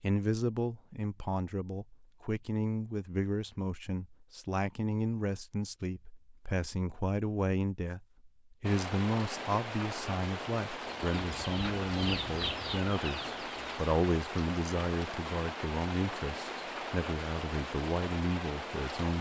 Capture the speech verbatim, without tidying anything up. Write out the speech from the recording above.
invisible, imponderable, quickening with vigorous motion, slackening in rest and sleep, passing quite away in death. It is the most obvious sign of life, rendered some more inimical than others, but always from a desire to guard the wrong interests, never out of a delight in evil for its own